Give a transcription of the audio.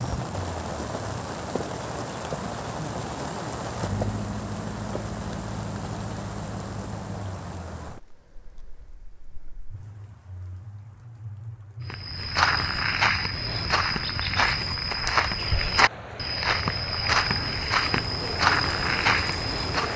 (no speech)